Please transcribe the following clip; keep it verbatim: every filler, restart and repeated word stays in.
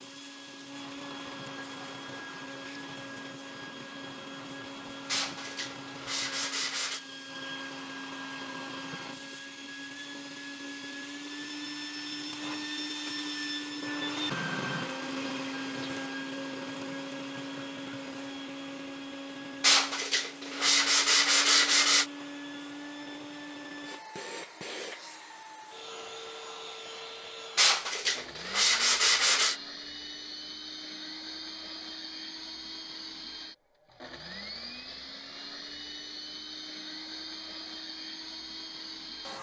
(no speech)